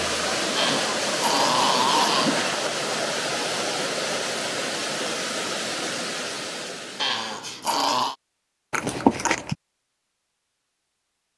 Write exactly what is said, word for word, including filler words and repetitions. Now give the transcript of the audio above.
(no speech)